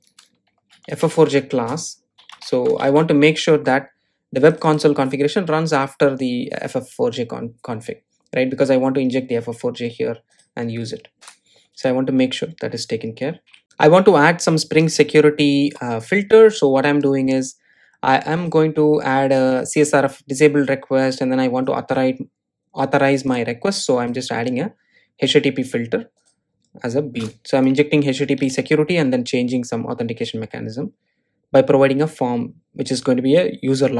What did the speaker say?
ff4j class. So I want to make sure that the web console configuration runs after the ff4j config, right? Because I want to inject the ff4j here and use it. So I want to make sure that is taken care. I want to add some Spring security filter. So what I'm doing is I am going to add a CSRF disabled request, and then I want to authorize my request. So I'm just adding a HTTP filter as a bean. So I'm injecting HTTP security and then changing some authentication mechanism by providing a form which is going to be a user login.